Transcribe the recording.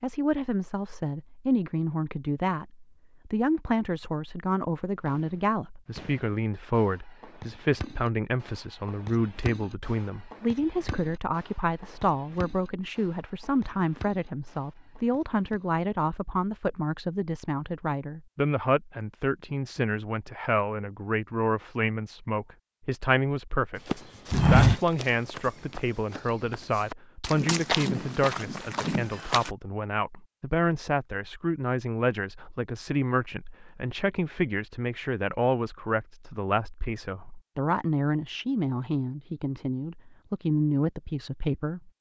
as he would have himself said, any greenhorn could do that. The young planter's horse had gone over the ground at a gallop. The speaker leaned forward, his fist pounding emphasis on the rude table between them. Leaving his critter to occupy the stall where Broken Shoe had for some time fretted himself, the old hunter glided off upon the footmarks of the dismounted rider. Then the hut and 13 sinners went to hell in a great roar of flame and smoke. His timing was perfect. His back-flung hand struck the table and hurled it aside, plunging the cave into darkness as the candle toppled and went out. The Baron sat there, scrutinizing ledgers like a city merchant, and checking figures to make sure that all was correct to the last peso. "The rotten air in a she-male hand," he continued, looking anew at the piece of paper.